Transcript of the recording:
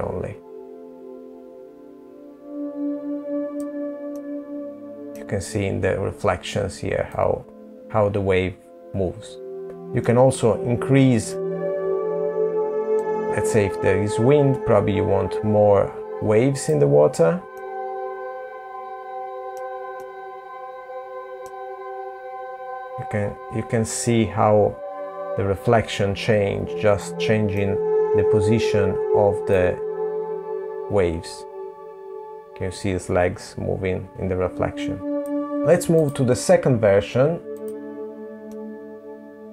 only. You can see in the reflections here how the wave moves. You can also increase, let's say if there is wind, probably you want more waves in the water. You can see how the reflection change, just changing the position of the waves. Can you see his legs moving in the reflection? Let's move to the second version.